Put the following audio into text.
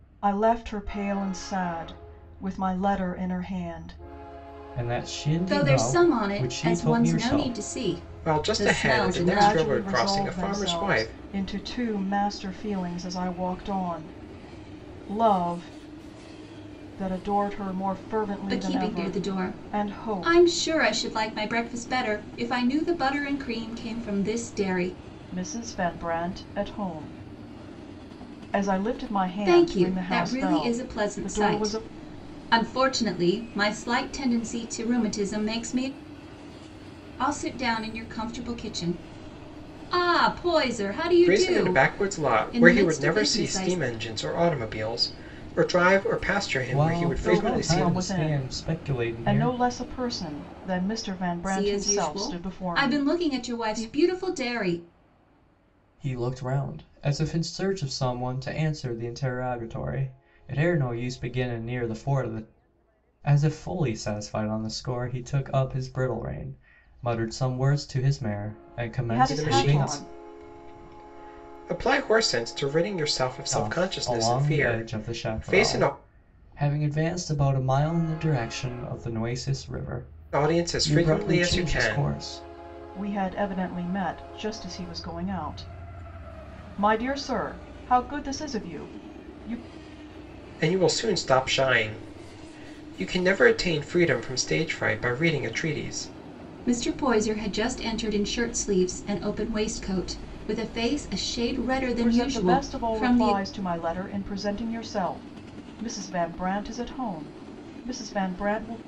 I left her pale and sad, with my letter in her hand. And that Shin Though there's some on it, as one's no need to see. Well, just ahead is the next road crossing a farmer's wife. Into two master feelings as I walked on. Love, that adored her more fervently than ever, near the door. And hope. I'm sure I should like my breakfast better if I knew the butter and cream came from this dairy. Mrs. Van Brandt at home. As I lifted my hand, thank you. The house that really bell, is a pleasant sight. Unfortunately, my slight tendency to rheumatism makes me... I'll sit down in your comfortable kitchen. Ah, Poyser, how do you do? Raised in a backwoods lot where he would never see steam engines or automobiles, or drive or pasture him where he would frequently see him speculating and no less a person than Mr. Van Brandt himself stood before me. I've been looking at your wife's beautiful dairy. He looked round, as if in search of someone to answer the interrogatory. It ere no use beginning near the fort of the... As if fully satisfied on the score, he took up his bridle rein, muttered some words to his mare, and commenced the machines. Apply horse sense to ridding yourself of self-consciousness and fear. The edge of the chaparral, face it up. Having advanced about a mile in the direction of the Nueces River, audience as frequently as you can. We had evidently met just as he was going out. My dear sir, how good this is of you. And you will soon stop shying. You can never attain freedom from stage fright by reading a treatise. Mr. Poyser had just entered in shirt sleeves and open waistcoat, with a face a shade redder than usual. The best of all replies to my letter in presenting yourself. Mrs. Van Brandt is at home. Mrs. Van Brandt will...